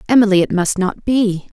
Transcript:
Emily, it must not be.